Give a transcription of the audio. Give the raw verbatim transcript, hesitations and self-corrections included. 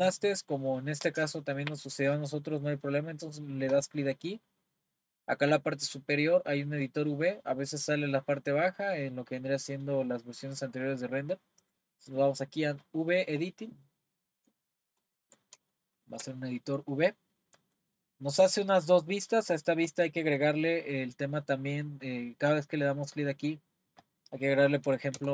como en este caso también nos sucedió a nosotros, no hay problema. Entonces le das clic aquí. Acá en la parte superior hay un editor V. A veces sale en la parte baja en lo que vendría siendo las versiones anteriores de render. Entonces vamos aquí a V Editing. Va a ser un editor V. Nos hace unas dos vistas. A esta vista hay que agregarle el tema también. Eh, cada vez que le damos clic aquí, hay que agregarle, por ejemplo,